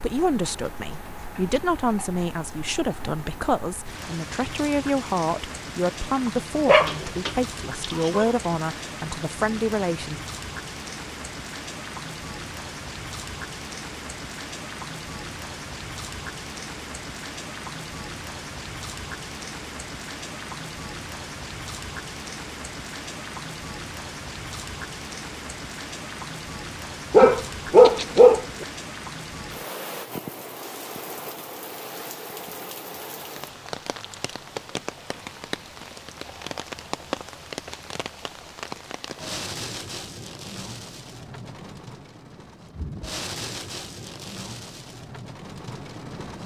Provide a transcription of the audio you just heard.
But you understood me. You did not answer me as you should have done because, in the treachery of your heart, you had planned beforehand to be faithless to your word of honour and to the friendly relations.